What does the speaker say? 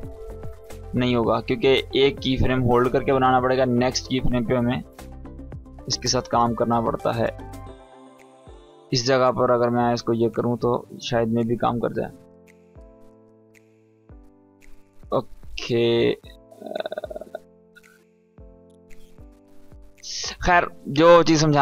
नहीं होगा, क्योंकि एक की फ्रेम होल्ड करके बनाना पड़ेगा, नेक्स्ट की फ्रेम पे हमें इसके साथ काम करना पड़ता है। इस जगह पर अगर मैं इसको ये करूं तो शायद में भी काम कर जाए। ओके, खैर जो चीज़ समझा